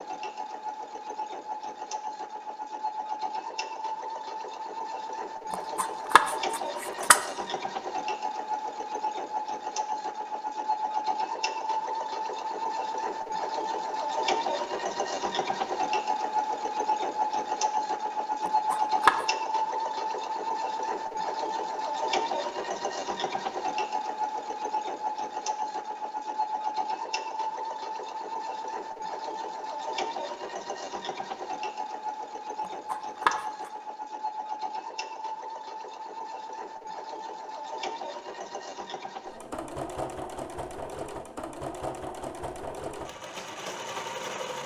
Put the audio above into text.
(no speech)